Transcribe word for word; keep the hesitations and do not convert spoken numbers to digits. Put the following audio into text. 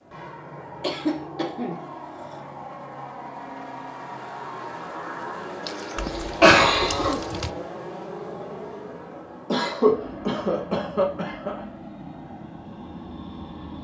(no speech)